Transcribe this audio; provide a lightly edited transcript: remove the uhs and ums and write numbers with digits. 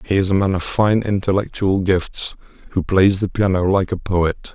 He is a man of fine intellectual gifts, who plays the piano like a poet.